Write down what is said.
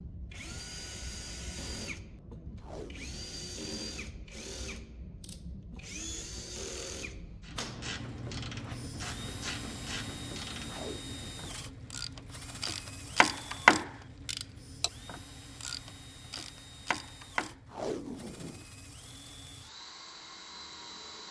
(no speech)